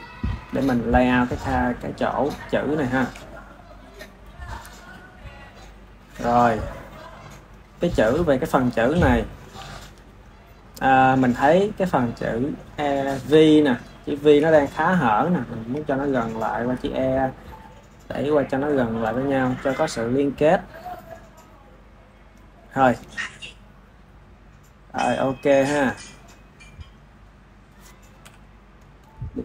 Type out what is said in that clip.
để mình layout cái chỗ chữ này ha. Rồi cái chữ, về cái phần chữ này mình thấy cái phần chữ V nè, chữ V nó đang khá hở nè, mình muốn cho nó gần lại qua chữ E, đẩy qua cho nó gần lại với nhau cho có sự liên kết. Rồi ok ha.